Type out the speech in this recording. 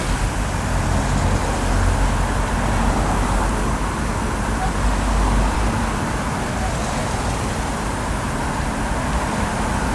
(no speech)